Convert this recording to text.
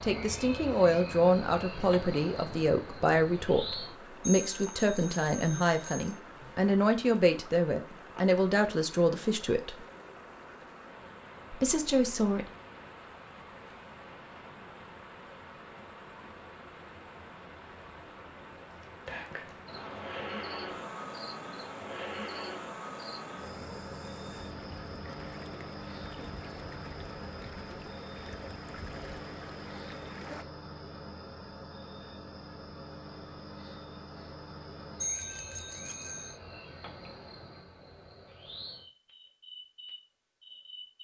Take the stinking oil drawn out of polypody of the oak by a retort, mixed with turpentine and hive honey, and anoint your bait therewith, and it will doubtless draw the fish to it. Mrs. Joe saw it.